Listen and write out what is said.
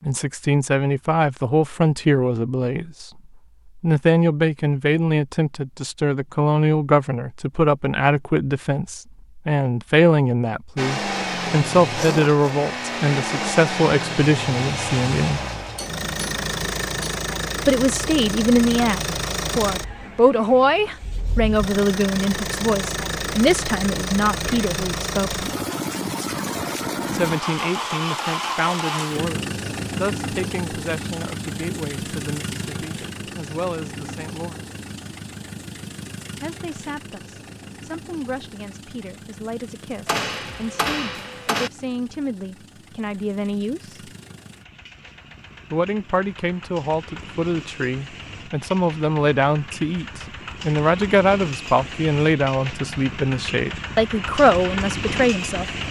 In 1675, the whole frontier was ablaze. Nathaniel Bacon vainly attempted to stir the colonial governor to put up an adequate defense, and, failing in that plea, himself headed a revolt and a successful expedition against the Indians. But it was stayed even in the act, for "Boat ahoy!" rang over the lagoon in Hook's voice, and this time it was not Peter who had spoken. In 1718, the French founded New Orleans, thus taking possession of the gateway to the Mississippi, as well as the St. Lawrence. As they sat thus, something brushed against Peter as light as a kiss, and stayed as if saying timidly, "Can I be of any use?" The wedding party came to a halt at the foot of the tree, and some of them lay down to eat, and the Raja got out of his palki and lay down to sleep in the shade. Like a crow and thus betray himself,